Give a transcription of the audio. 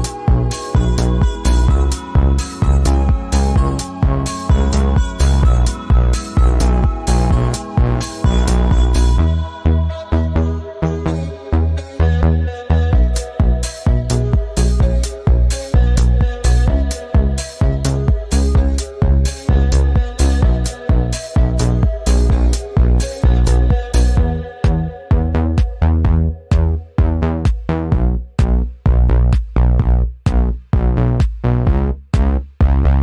(no speech)